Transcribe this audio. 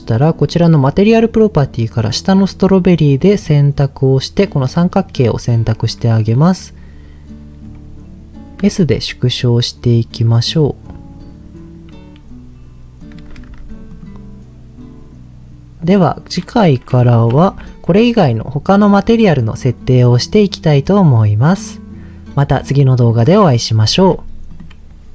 そしたらこちらのマテリアルプロパティから下のストロベリーで選択をして、この三角形を選択してあげます。S で縮小していきましょう。では次回からはこれ以外の他のマテリアルの設定をしていきたいと思います。また次の動画でお会いしましょう。